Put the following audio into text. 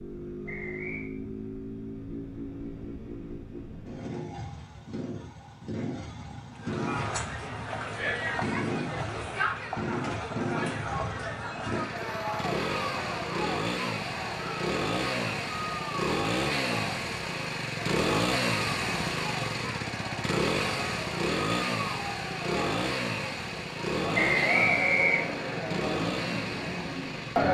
(no speech)